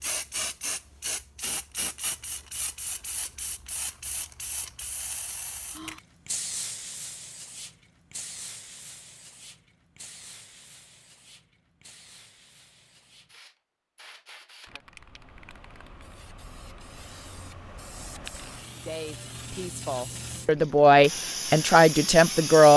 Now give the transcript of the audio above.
Dave, peaceful, the boy, and tried to tempt the girl.